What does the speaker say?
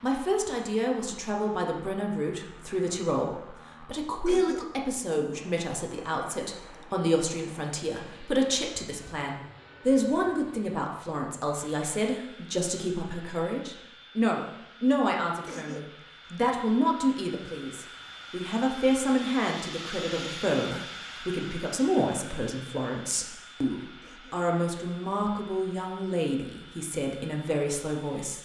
My first idea was to travel by the Brenner route through the Tyrol, but a queer little episode which met us at the outset on the Austrian frontier put a check to this plan. "There's one good thing about Florence, Elsie," I said, just to keep up her courage. No, I answered firmly. "That will not do either, please. We have a fair sum in hand to the credit of the firm. We can pick up some more, I suppose, in Florence." "You are a most remarkable young lady," he said in a very slow voice.